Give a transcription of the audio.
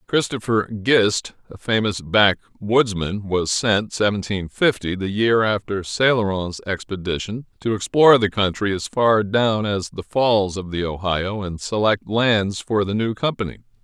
Christopher Gist, a famous backwoodsman, was sent 1750, the year after Céloron's expedition, to explore the country as far down as the falls of the Ohio and select lands for the new company.